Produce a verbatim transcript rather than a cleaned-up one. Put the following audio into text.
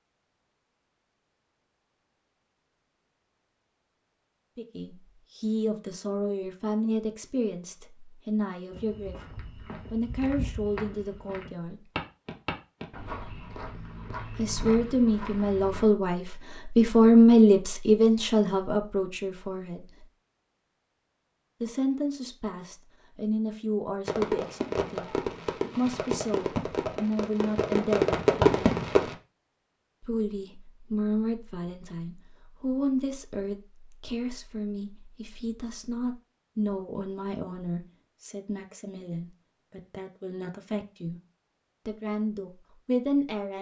Speaking, he of the sorrow your family had experienced, and I of your grief. When the carriage rolled into the courtyard, I swear to make you my lawful wife before my lips even shall have approached your forehead. The sentence was passed, and in a few hours will be executed. It must be so, and I will not endeavor to prevent it. Truly, murmured Valentine, who on this earth cares for me if he does not? No, on my honor, said Maximilian, but that will not affect you. The Grand Duke, with an air